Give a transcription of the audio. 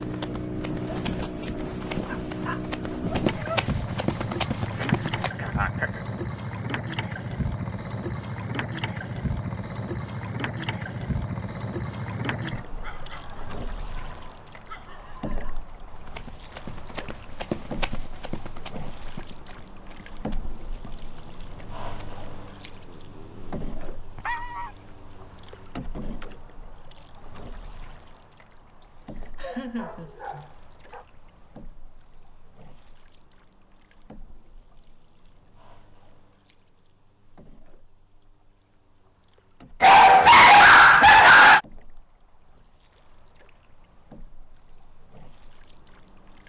(no speech)